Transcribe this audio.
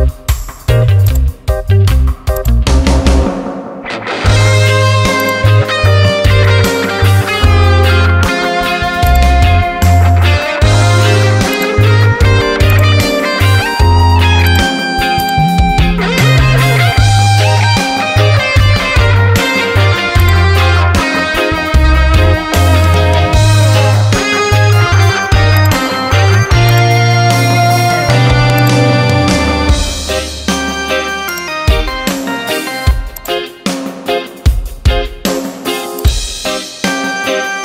(no speech)